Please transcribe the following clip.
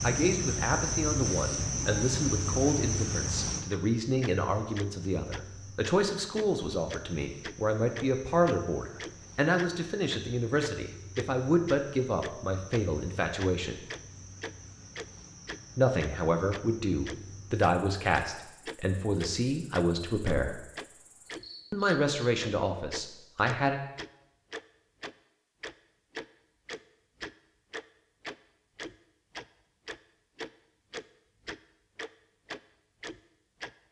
I gazed with apathy on the one and listened with cold indifference to the reasoning and arguments of the other. A choice of schools was offered to me, where I might be a parlor boarder, and I was to finish at the university if I would but give up my fatal infatuation. Nothing, however, would do. The die was cast, and for the sea I was to prepare. In my restoration to office, I had